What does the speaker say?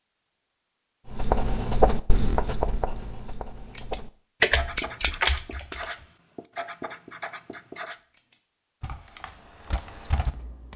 (no speech)